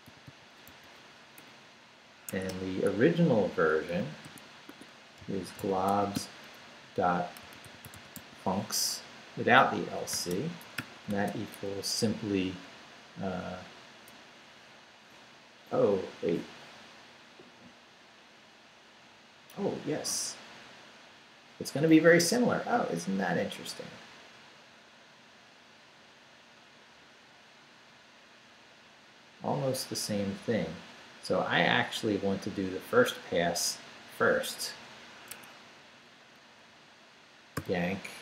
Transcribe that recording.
And the original version is globs.funcs without the LC, and that equals simply, oh yes, it's going to be very similar. Oh, isn't that interesting? Almost the same thing. So I actually want to do the first pass first. Yank